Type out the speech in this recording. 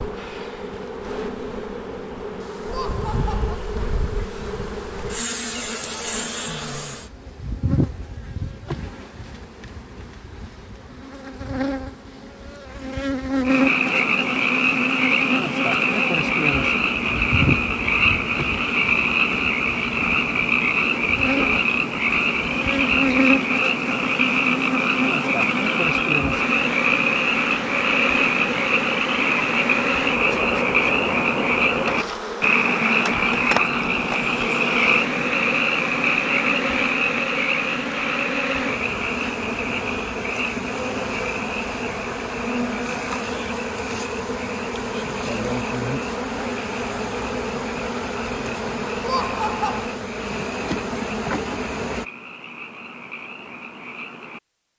(no speech)